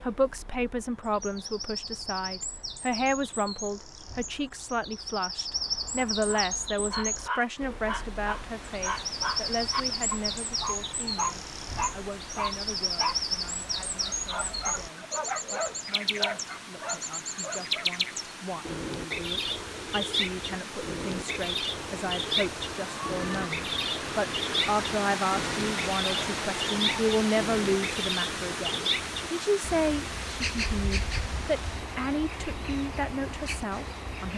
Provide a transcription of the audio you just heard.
Her books, papers and problems were pushed aside. Her hair was rumpled, her cheeks slightly flushed. Nevertheless, there was an expression of rest about her face that Leslie had never before seen. I won't say another word when I'm having my say out today. But, my dear, look at us, you just want one, do it? I see you cannot put the thing straight, as I had hoped just for a moment. But after I've asked you one or two questions, we will never allude to the matter again. Did you say, she continued, that Annie took you that note herself?